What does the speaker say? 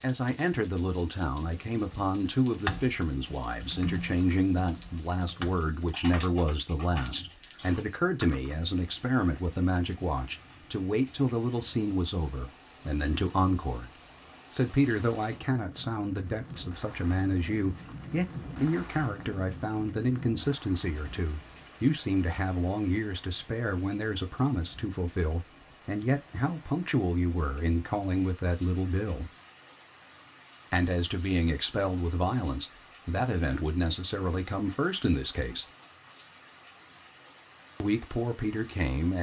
As I entered the little town, I came upon two of the fishermen's wives interchanging that last word which never was the last, and it occurred to me, as an experiment with the magic watch, to wait till the little scene was over, and then to encore. Said Peter, "Though I cannot sound the depths of such a man as you, yet in your character I've found an inconsistency or two. You seem to have long years to spare when there's a promise to fulfil, and yet how punctual you were in calling with that little bill. And as to being expelled with violence, that event would necessarily come first in this case." The week poor Peter came,